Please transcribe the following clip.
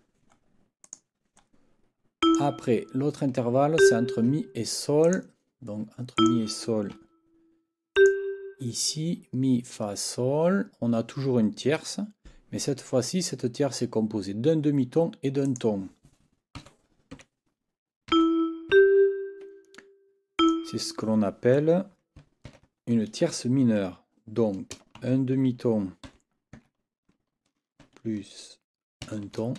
Après, l'autre intervalle, c'est entre Mi et Sol. Donc, entre Mi et Sol, ici, Mi, Fa, Sol, on a toujours une tierce. Mais cette fois-ci, cette tierce est composée d'un demi-ton et d'un ton. C'est ce que l'on appelle une tierce mineure. Donc, un demi-ton plus un ton.